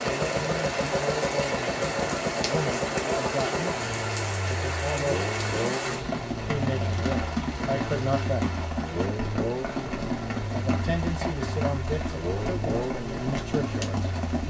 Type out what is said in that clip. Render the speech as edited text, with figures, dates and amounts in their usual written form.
Kaya ang mga panahon ko nagkaano, it is almost 2 minutes. Yeah, I could not that. I have a tendency to sit on bits of equipment in these churchyards.